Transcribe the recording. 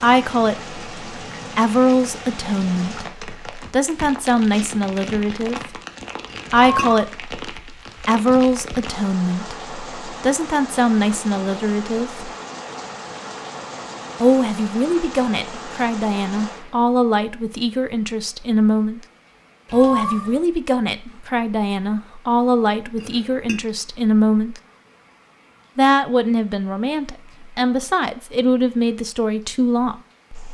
I call it Averil's Atonement. Doesn't that sound nice and alliterative? I call it Averil's Atonement. Doesn't that sound nice and alliterative? Oh, have you really begun it? Cried Diana, all alight with eager interest in a moment. Oh, have you really begun it? Cried Diana, all alight with eager interest in a moment. That wouldn't have been romantic, and besides, it would have made the story too long.